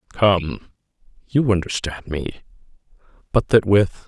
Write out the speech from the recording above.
Come, you understand me, but that with